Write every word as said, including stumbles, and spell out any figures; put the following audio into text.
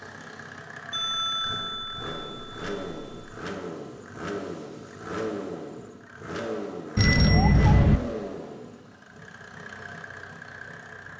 (no speech)